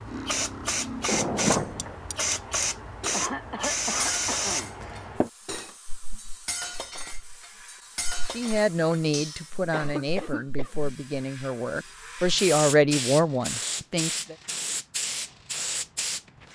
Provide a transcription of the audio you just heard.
She had no need to put on an apron before beginning her work, for she already wore one.